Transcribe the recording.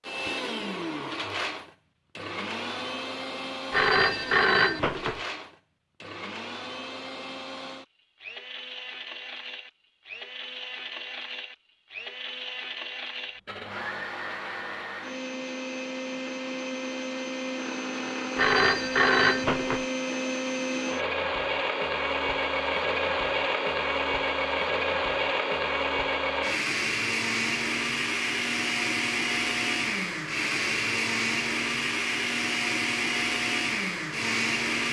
(no speech)